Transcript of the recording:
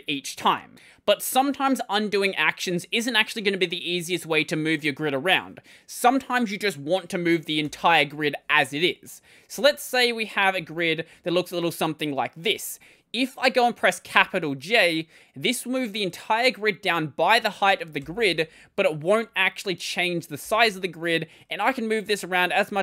each time. But sometimes undoing actions isn't actually going to be the easiest way to move your grid around. Sometimes you just want to move the entire grid as it is. So let's say we have a grid that looks a little something like this. If I go and press capital J, this will move the entire grid down by the height of the grid, but it won't actually change the size of the grid, and I can move this around as much